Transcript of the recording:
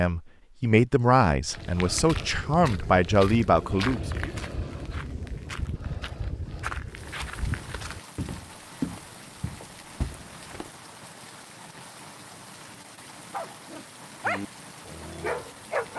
he made them rise, and was so charmed by Jalib al-Khuluz.